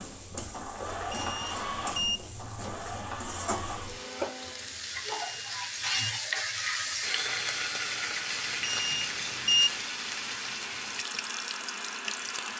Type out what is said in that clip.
(no speech)